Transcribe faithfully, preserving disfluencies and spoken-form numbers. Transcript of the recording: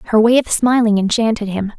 Her way of smiling enchanted him.